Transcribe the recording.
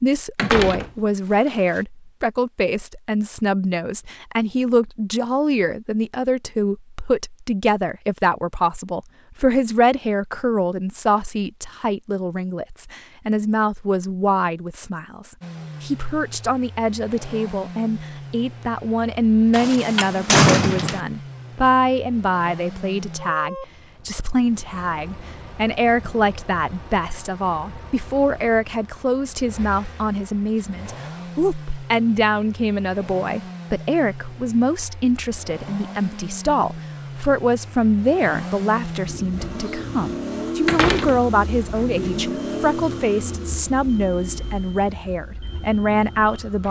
This boy was red-haired, freckled-faced, and snub-nosed, and he looked jollier than the other two put together, if that were possible, for his red hair curled in saucy, tight little ringlets, and his mouth was wide with smiles. He perched on the edge of the table and ate that one and many another before he was done. By and by they played tag, just plain tag, and Eric liked that best of all. Before Eric had closed his mouth on his amazement, whoop, and down came another boy. But Eric was most interested in the empty stall, for it was from there the laughter seemed to come. She was a little girl about his own age, freckled-faced, snub-nosed, and red-haired, and ran out of the barn